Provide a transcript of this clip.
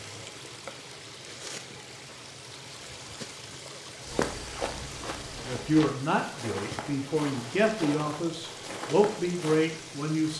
If you're not great before you get the office, won't be great when you